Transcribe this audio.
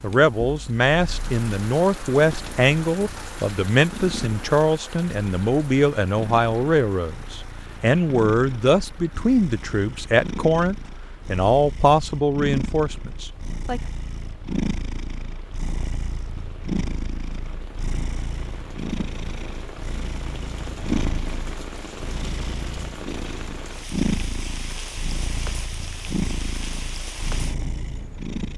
The rebels massed in the northwest angle of the Memphis and Charleston and the Mobile and Ohio railroads, and were thus between the troops at Corinth and all possible reinforcements.